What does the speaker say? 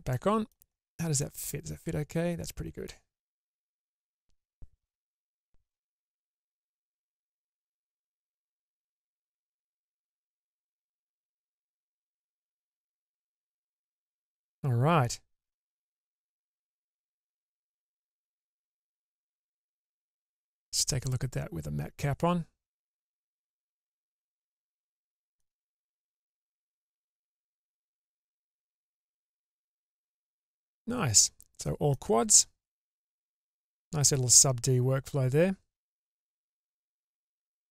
back on. How does that fit? Does that fit okay? That's pretty good. All right. Let's take a look at that with a matte cap on. Nice. So all quads. Nice little sub D workflow there.